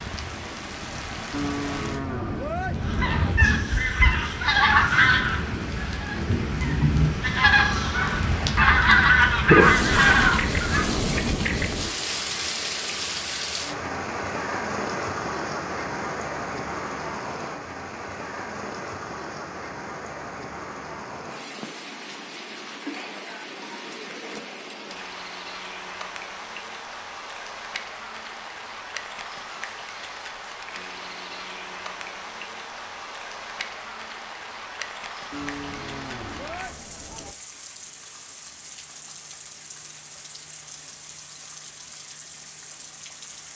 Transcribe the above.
(no speech)